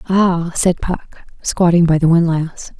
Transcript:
"Ah," said Puck, squatting by the windlass.